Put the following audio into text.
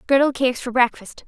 Girdle cakes for breakfast.